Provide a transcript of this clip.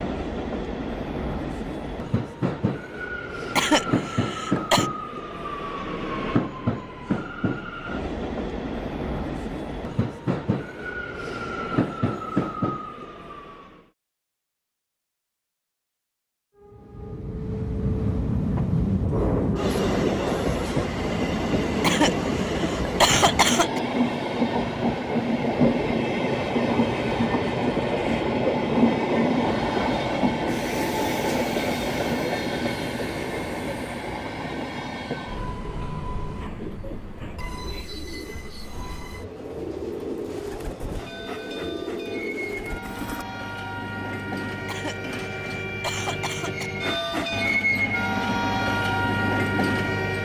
(no speech)